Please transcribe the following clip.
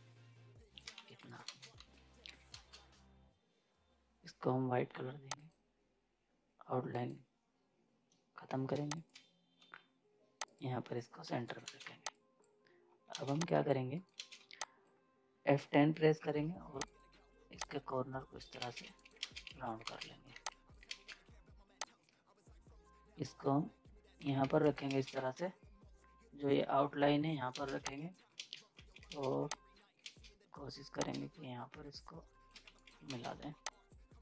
कितना, इसको हम वाइट कलर देंगे, आउटलाइन खत्म करेंगे, यहाँ पर इसको सेंटर में रखेंगे। अब हम क्या करेंगे, F10 प्रेस करेंगे और इसके कॉर्नर को इस तरह से राउंड कर लेंगे। इसको हम यहाँ पर रखेंगे इस तरह से, जो ये आउटलाइन है यहाँ पर रखेंगे और कोशिश करेंगे कि यहाँ पर इसको मिला दें।